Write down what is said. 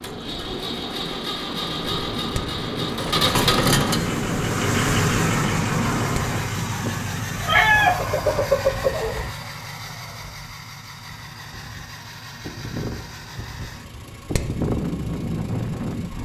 (no speech)